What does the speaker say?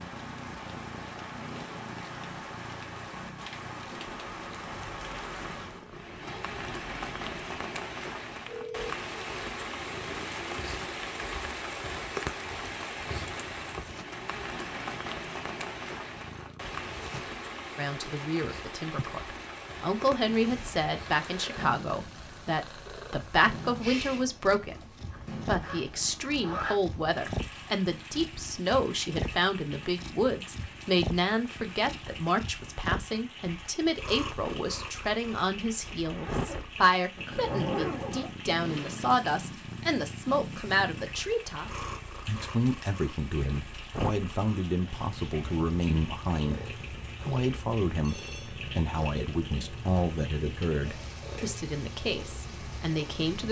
Round to the rear of the timber cart. Uncle Henry had said back in Chicago that the back of winter was broken, but the extreme cold weather and the deep snow she had found in the big woods made Nan forget that March was passing and timid April was treading on his heels. Fire couldn't be deep down in the sawdust and the smoke come out of the treetop. Explain everything to him, how I had found it impossible to remain behind, how I had followed him, and how I had witnessed all that had occurred. Twisted in the case, and they came to the